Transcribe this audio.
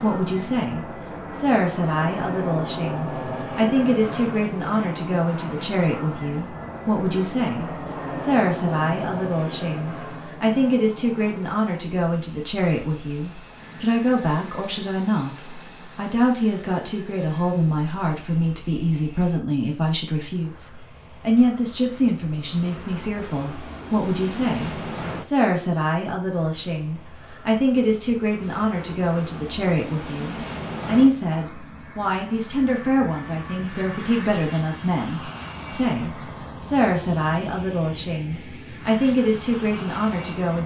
What would you say? Sir, said I, a little ashamed, I think it is too great an honor to go into the chariot with you. What would you say? Sir, said I, a little ashamed, I think it is too great an honor to go into the chariot with you. Should I go back, or should I not? I doubt he has got too great a hold in my heart for me to be easy presently if I should refuse. And yet this gypsy information makes me fearful. What would you say? Sir, said I, a little ashamed, I think it is too great an honor to go into the chariot with you. And he said, Why, these tender fair ones, I think, bear fatigue better than us men. Say, Sir, said I, a little ashamed, I think it is too great an honor to go into